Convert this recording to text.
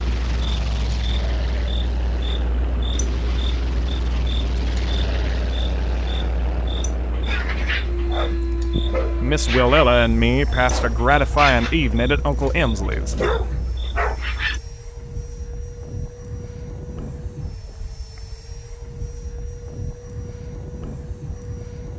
Miss Willella and me passed a gratifying evening at Uncle Emsley's.